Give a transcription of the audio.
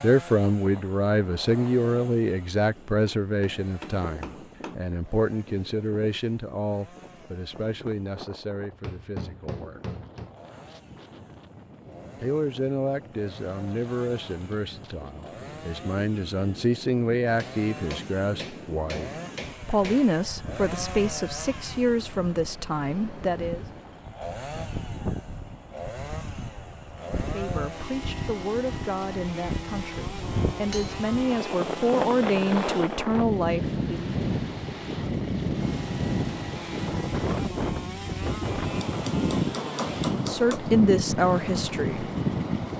Therefrom we derive a singularly exact preservation of time, an important consideration to all, but especially necessary for the physical work. Taylor's intellect is omnivorous and versatile. His mind is unceasingly active, his grasp wide. Paulinus, for the space of 6 years from this time, that is, Faber preached the word of God in that country, and as many as were foreordained to eternal life believed. Insert in this our history.